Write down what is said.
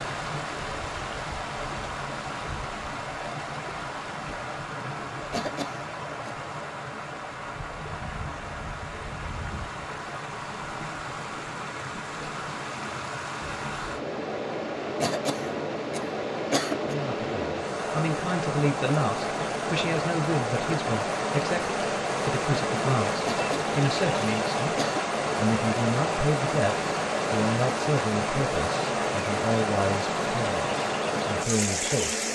I'm inclined to believe the last, for she has no will but his will, except for the critical glance. In a certain instant, and if you do not pay the debt, you are not serving the purpose of the all-wise power, including the truth.